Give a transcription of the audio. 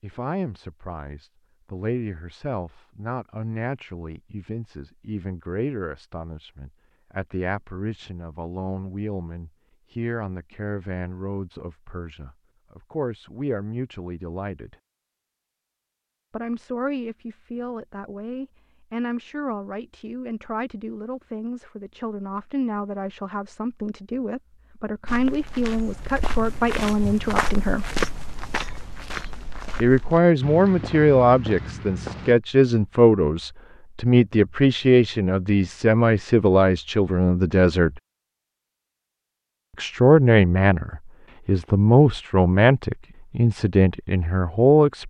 If I am surprised, the lady herself not unnaturally evinces even greater astonishment at the apparition of a lone wheelman here on the caravan roads of Persia. Of course, we are mutually delighted. But I'm sorry if you feel it that way, and I'm sure I'll write to you and try to do little things for the children often now that I shall have something to do with. But her kindly feeling was cut short by Ellen interrupting her. It requires more material objects than sketches and photos to meet the appreciation of these semi-civilized children of the desert. Extraordinary manner is the most romantic incident in her whole experience.